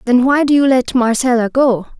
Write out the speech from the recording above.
Then why do you let Marcella go?